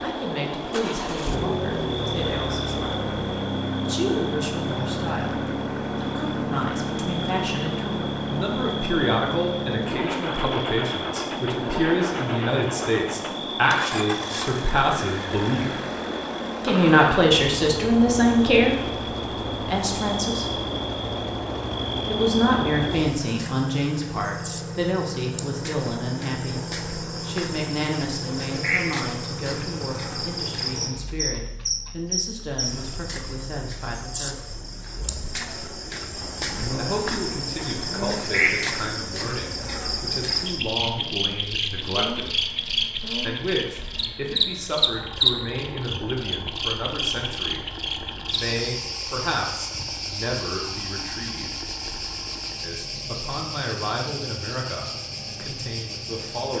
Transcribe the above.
I can make the cookies for you longer, said Elsie slyly. Julie wished for more style, a compromise between fashion and comfort. The number of periodical and occasional publications which appears in the United States actually surpasses belief. Can you not place your sister in the same care? asked Frances. It was not mere fancy on Jane's part that Elsie was ill and unhappy. She had magnanimously made up her mind to go to work with industry and spirit, and Mrs. Dunn was perfectly satisfied with her. I hope you will continue to cultivate this kind of learning which has too long lain neglected, and which, if it be suffered to remain in oblivion for another century, may, perhaps, never be retrieved. Upon my arrival in America, contained the following